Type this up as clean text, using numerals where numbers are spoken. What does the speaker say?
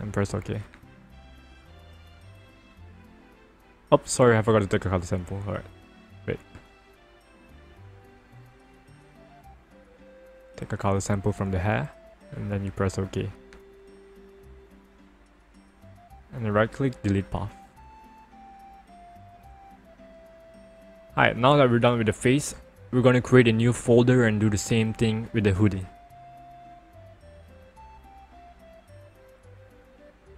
and press OK. Oh, sorry, I forgot to take a color sample. Alright, wait. Take a color sample from the hair, and then you press OK. And then right click, delete path. Alright, now that we're done with the face, we're going to create a new folder and do the same thing with the hoodie.